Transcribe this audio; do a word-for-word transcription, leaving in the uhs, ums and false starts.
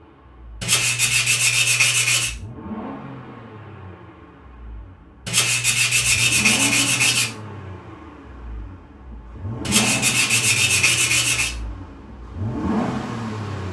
(no speech)